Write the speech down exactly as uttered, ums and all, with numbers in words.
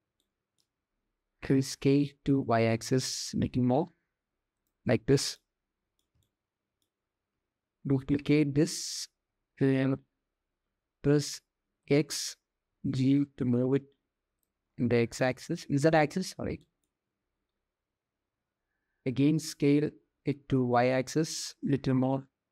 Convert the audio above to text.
will scale to y-axis, making more like this. Duplicate this and press X, G to move it in the x-axis, z-axis, sorry. Again, scale it to y-axis, little more